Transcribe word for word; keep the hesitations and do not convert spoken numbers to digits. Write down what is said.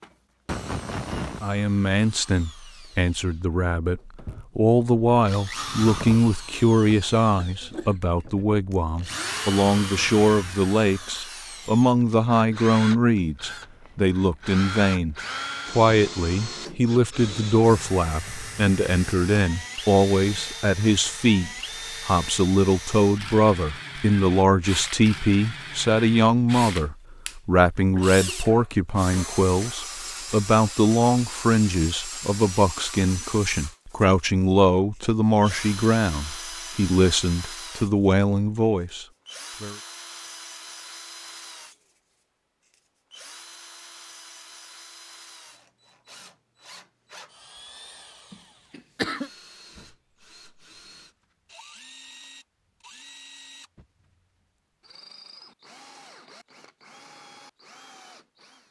"I am Manston," answered the rabbit, all the while looking with curious eyes about the wigwam. Along the shore of the lakes, among the high-grown reeds, they looked in vain. Quietly, he lifted the door flap and entered in. Always at his feet hops a little toad brother. In the largest teepee sat a young mother, wrapping red porcupine quills about the long fringes of a buckskin cushion. Crouching low to the marshy ground, he listened to the wailing voice.